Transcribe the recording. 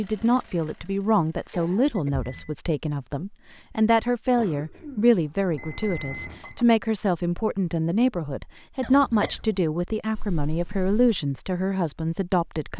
She did not feel it to be wrong that so little notice was taken of them, and that her failure, really very gratuitous, to make herself important in the neighbourhood, had not much to do with the acrimony of her allusions to her husband's adopted